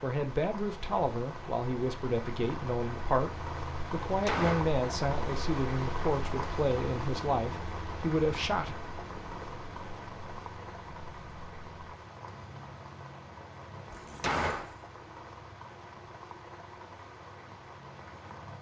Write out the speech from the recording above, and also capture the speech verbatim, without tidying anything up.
For had Bad Rufe Tolliver, while he whispered at the gate, known the part, the quiet young man silently seated in the porch with Clay in his life, he would have shot him.